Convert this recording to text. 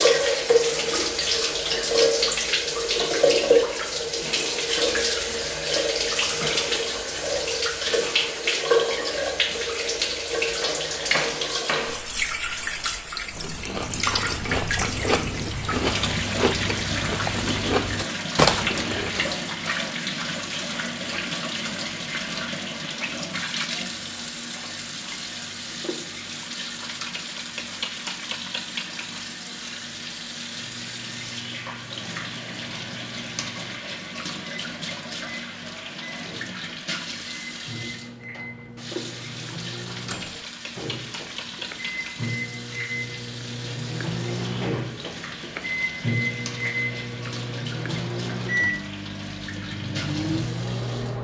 (no speech)